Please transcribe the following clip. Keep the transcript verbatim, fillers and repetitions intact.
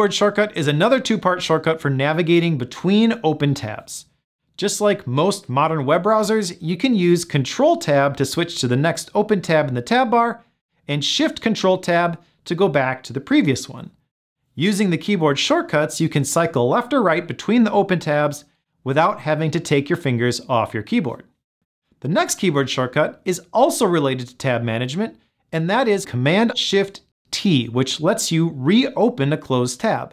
Keyboard shortcut is another two-part shortcut for navigating between open tabs. Just like most modern web browsers, you can use Control Tab to switch to the next open tab in the tab bar, and Shift Control Tab to go back to the previous one. Using the keyboard shortcuts, you can cycle left or right between the open tabs without having to take your fingers off your keyboard. The next keyboard shortcut is also related to tab management, and that is Command Shift T, which lets you reopen a closed tab.